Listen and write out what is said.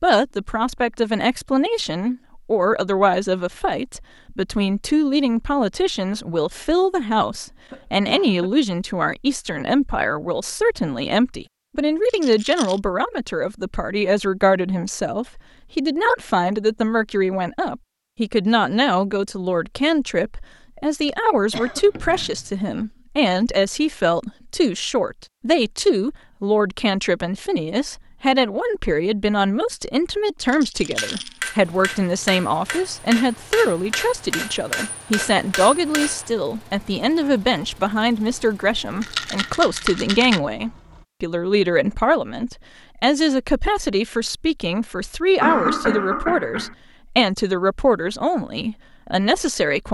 but the prospect of an explanation, or otherwise of a fight, between two leading politicians will fill the House, and any allusion to our Eastern Empire will certainly empty. But in reading the general barometer of the party as regarded himself, he did not find that the mercury went up. He could not now go to Lord Cantrip, as the hours were too precious to him, and, as he felt, too short. They two, Lord Cantrip and Phineas, had at one period been on most intimate terms together, had worked in the same office, and had thoroughly trusted each other. He sat doggedly still at the end of a bench behind Mr. Gresham, and close to the gangway. Leader in Parliament, as is a capacity for speaking for 3 hours to the reporters, and to the reporters only, a necessary